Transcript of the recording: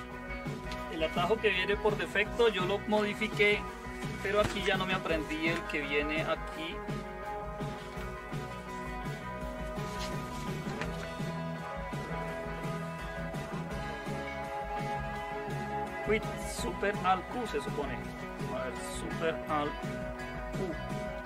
El atajo que viene por defecto yo lo modifiqué, pero aquí ya no me aprendí el que viene aquí. Quit super al Q se supone. A ver, super al Q.